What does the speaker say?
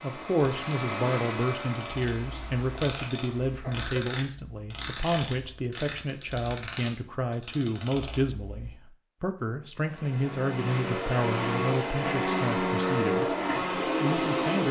Of course Mrs. Bartle burst into tears, and requested to be led from the table instantly, upon which the affectionate child began to cry too, most dismally. Parker, strengthening his argumentative powers with another pinch of snuff, proceeded: "Mrs. Sanders